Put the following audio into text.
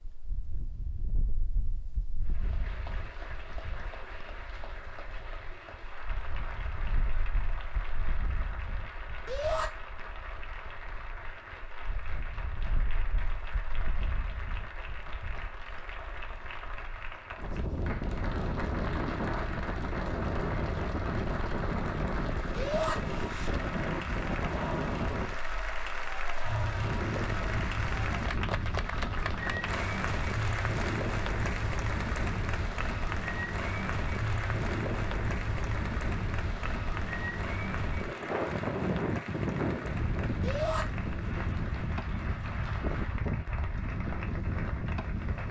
(no speech)